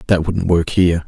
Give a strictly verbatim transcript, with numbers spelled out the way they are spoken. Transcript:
That wouldn't work here.